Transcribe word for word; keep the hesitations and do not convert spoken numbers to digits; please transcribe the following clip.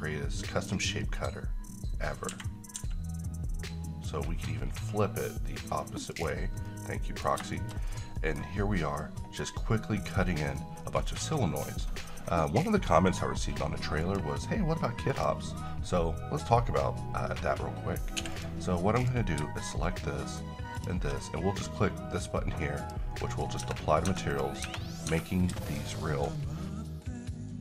greatest custom shape cutter ever. So we can even flip it the opposite way. Thank you, Proxy. And here we are, just quickly cutting in a bunch of solenoids. Uh, one of the comments I received on the trailer was, hey, what about kit hops? So let's talk about uh, that real quick. So what I'm going to do is select this and this, and we'll just click this button here, which will just apply to materials, making these real.